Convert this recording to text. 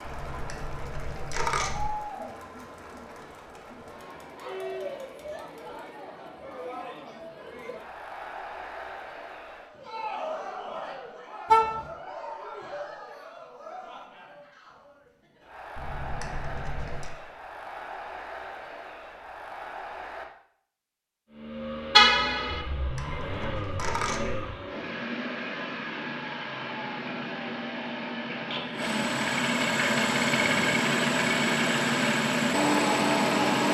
(no speech)